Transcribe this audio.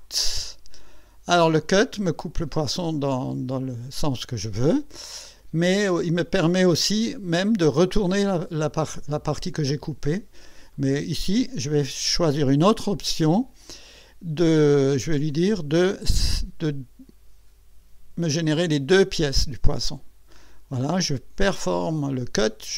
Alors le cut me coupe le poisson dans le sens que je veux, mais il me permet aussi même de retourner la partie que j'ai coupée. Mais ici, je vais choisir une autre option, je vais lui dire de me générer les deux pièces du poisson. Voilà, je performe le cut,